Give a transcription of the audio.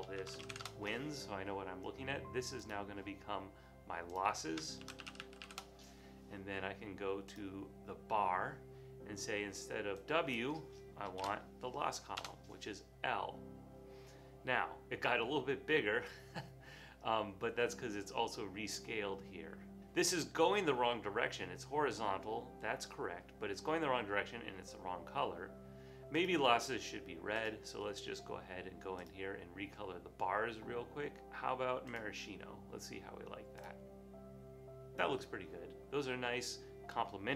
this wins, so I know what I'm looking at. This is now going to become my losses. And then I can go to the bar and say instead of W, I want the loss column, which is L. Now, it got a little bit bigger, but that's because it's also rescaled here. This is going the wrong direction. It's horizontal, that's correct, but it's going the wrong direction and it's the wrong color. Maybe losses should be red, so let's just go ahead and go in here and recolor the bars real quick. How about maraschino? Let's see how we like that. That looks pretty good. Those are nice complementary